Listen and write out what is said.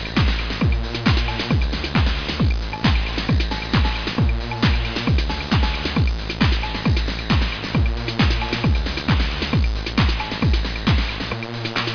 (no speech)